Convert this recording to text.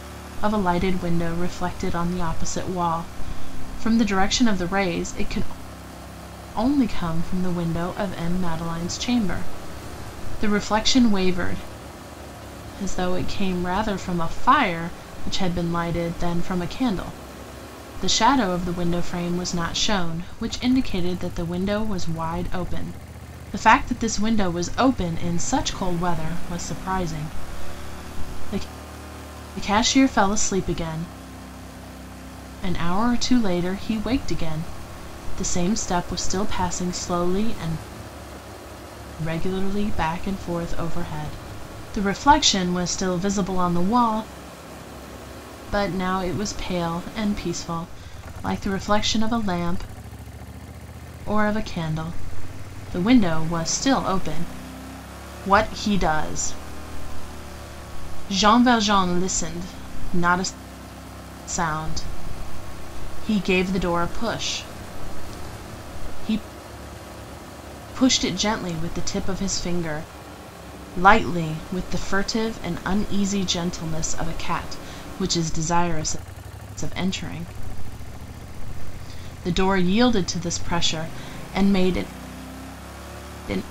of a lighted window reflected on the opposite wall. From the direction of the rays, it could only come from the window of M. Madeleine's chamber. The reflection wavered, as though it came rather from a fire which had been lighted than from a candle. The shadow of the window frame was not shown, which indicated that the window was wide open. The fact that this window was open in such cold weather was surprising. The cashier fell asleep again. An hour or two later he waked again. The same step was still passing slowly and regularly back and forth overhead. The reflection was still visible on the wall, but now it was pale and peaceful, like the reflection of a lamp or of a candle. The window was still open. What he does. Jean Valjean listened. Not a sound. He gave the door a push. He pushed it gently with the tip of his finger, lightly, with the furtive and uneasy gentleness of a cat which is desirous of entering. The door yielded to this pressure and made an